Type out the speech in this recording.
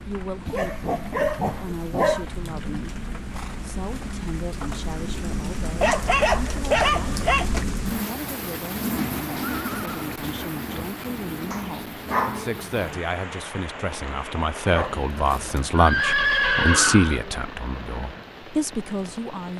You will hate me, and I wish you to love me. So tender and cherish her all day, until I die, and let it with the intention of gently leaving her home. At 6:30, I had just finished dressing after my third cold bath since lunch, and Celia tapped on the door. It's because you are